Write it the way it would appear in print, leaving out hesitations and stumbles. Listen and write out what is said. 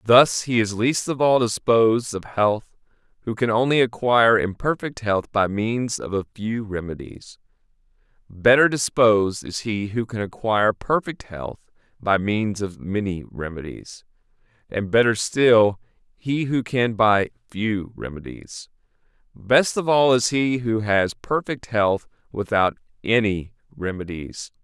Thus he is least of all disposed of health, who can only acquire imperfect health by means of a few remedies. Better disposed is he who can acquire perfect health by means of many remedies, and better still, he who can by few remedies. Best of all is he who has perfect health without any remedies.